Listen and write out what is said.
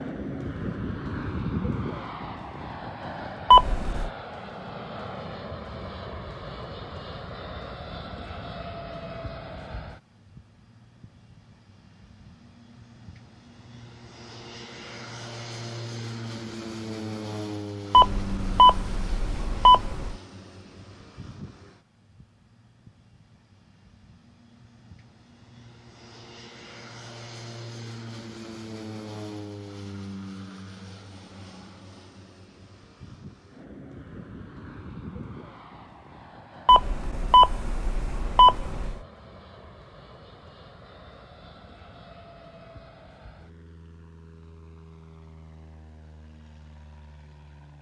(no speech)